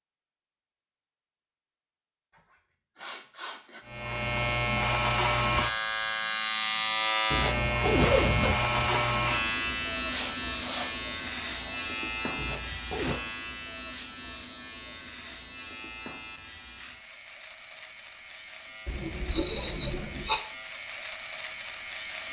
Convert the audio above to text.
(no speech)